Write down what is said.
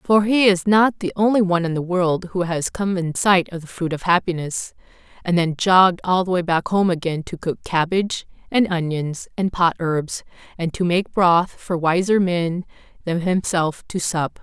For he is not the only one in the world who has come in sight of the fruit of happiness, and then jogged all the way back home again to cook cabbage and onions and pot herbs, and to make broth for wiser men than himself to sup.